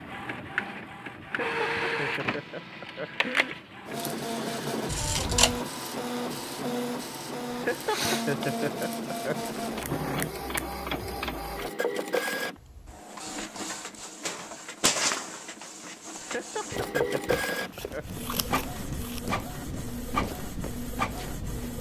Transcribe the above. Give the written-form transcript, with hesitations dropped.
(no speech)